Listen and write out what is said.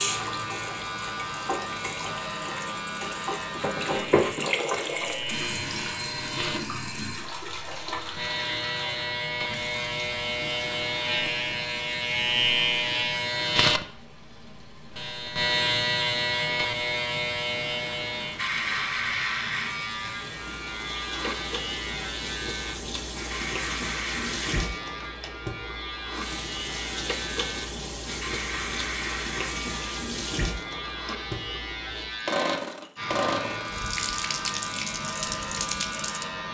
(no speech)